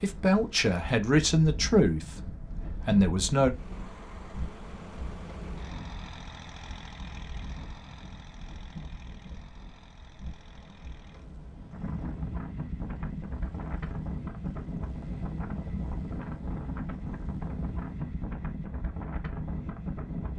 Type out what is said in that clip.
If Belcher had written the truth, and there was no...